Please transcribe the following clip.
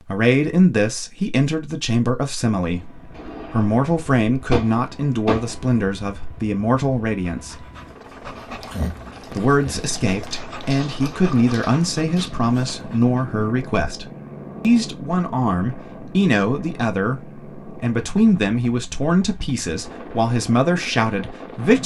Arrayed in this, he entered the chamber of Semele. Her mortal frame could not endure the splendors of the immortal radiance. The words escaped, and he could neither unsay his promise nor her request. He seized one arm, Ino the other, and between them he was torn to pieces, while his mother shouted, "Victory!"